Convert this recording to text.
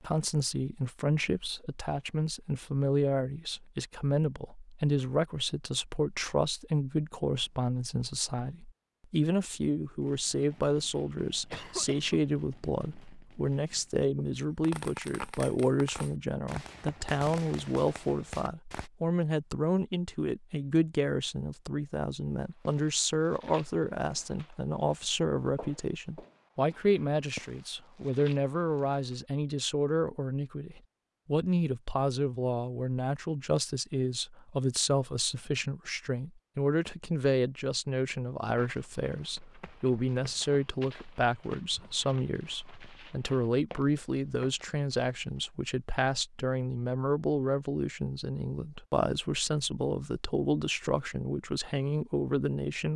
Constancy in friendships, attachments, and familiarities is commendable and is requisite to support trust and good correspondence in society. Even a few who were saved by the soldiers, satiated with blood, were next day miserably butchered by orders from the general. The town was well fortified. Ormond had thrown into it a good garrison of 3,000 men, under Sir Arthur Aston, an officer of reputation. Why create magistrates where there never arises any disorder or iniquity? What need of positive law where natural justice is of itself a sufficient restraint? In order to convey a just notion of Irish affairs, it will be necessary to look backwards some years, and to relate briefly those transactions which had passed during the memorable revolutions in England. Spies were sensible of the total destruction which was hanging over the nation